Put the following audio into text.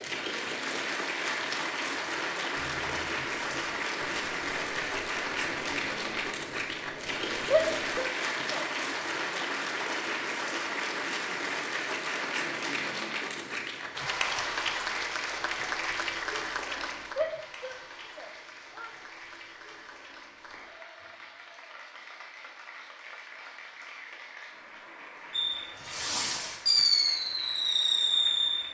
(no speech)